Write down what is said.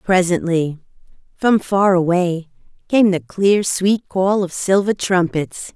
Presently, from far away, came the clear, sweet call of silver trumpets.